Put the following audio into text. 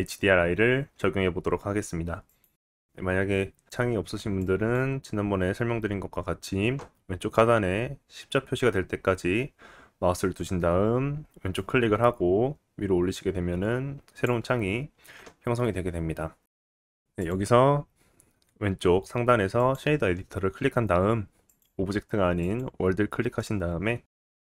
HDRI를 적용해 보도록 하겠습니다. 만약에 창이 없으신 분들은 지난번에 설명드린 것과 같이 왼쪽 하단에 십자 표시가 될 때까지 마우스를 두신 다음 왼쪽 클릭을 하고 위로 올리시게 되면은 새로운 창이 형성이 되게 됩니다. 여기서 왼쪽 상단에서 쉐이더 에디터를 클릭한 다음 오브젝트가 아닌 월드를 클릭하신 다음에